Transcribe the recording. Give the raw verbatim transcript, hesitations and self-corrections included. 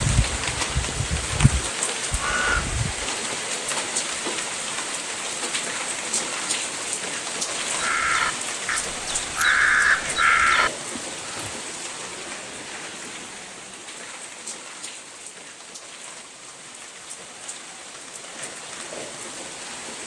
(no speech)